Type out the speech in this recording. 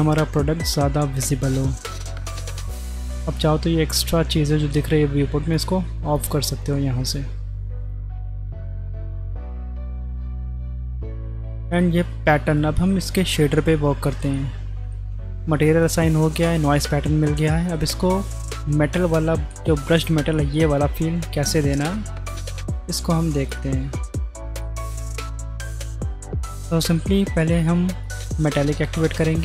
हमारा प्रोडक्ट ज़्यादा विजिबल हो। अब चाहो तो ये एक्स्ट्रा चीज़ें जो दिख रही है व्यू पोर्ट में, इसको ऑफ कर सकते हो यहाँ से। एंड ये पैटर्न, अब हम इसके शेडर पे वर्क करते हैं। मटेरियल असाइन हो गया है, नॉइस पैटर्न मिल गया है। अब इसको मेटल वाला जो ब्रश्ड मेटल है ये वाला फील कैसे देना, इसको हम देखते हैं। तो सिंपली पहले हम मेटालिक एक्टिवेट करेंगे।